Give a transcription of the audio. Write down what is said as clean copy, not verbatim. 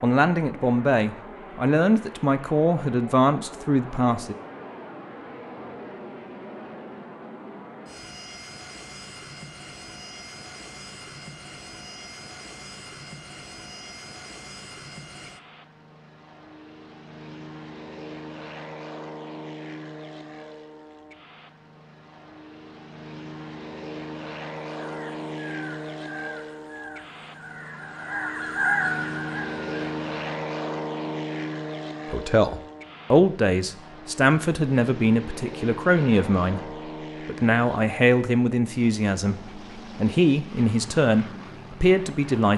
On landing at Bombay, I learned that my corps had advanced through the passes. Hotel. Old days, Stamford had never been a particular crony of mine, but now I hailed him with enthusiasm, and he, in his turn, appeared to be delighted